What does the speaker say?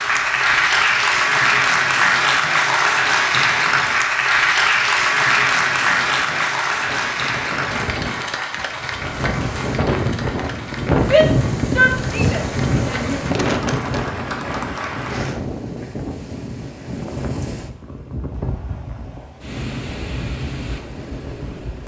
(no speech)